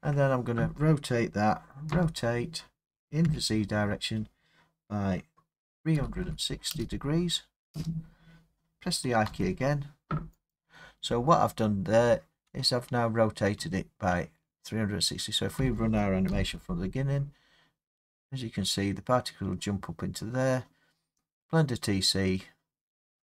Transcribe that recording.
and then I'm going to rotate that, rotate in the Z direction by 360 degrees. Press the I key again. So what I've done there is I've now rotated it by 360. So if we run our animation from the beginning, as you can see, the particle will jump up into there. Blender TC,